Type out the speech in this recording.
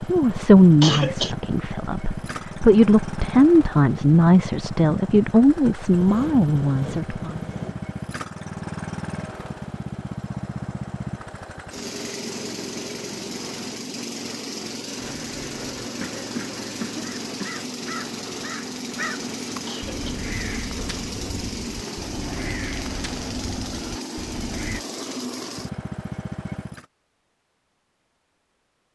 You were so nice-looking, Philip. But you'd look 10 times nicer still if you'd only smile once or twice.